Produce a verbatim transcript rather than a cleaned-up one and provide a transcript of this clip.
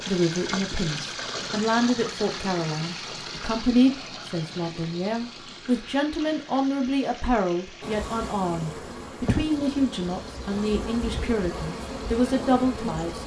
the river in a pinnace, and landed at Fort Caroline, accompanied, says La Bruyère, with gentlemen honourably apparelled yet unarmed. Between the Huguenots and the English Puritans there was a double tide